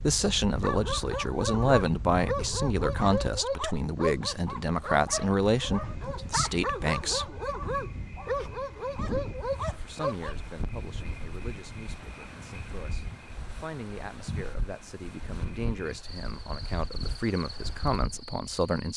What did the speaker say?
This session of the legislature was enlivened by a singular contest between the Whigs and Democrats in relation to the state banks. For some years, been publishing a religious newspaper in St. Louis. Finding the atmosphere of that city becoming dangerous to him on account of the freedom of his comments upon Southern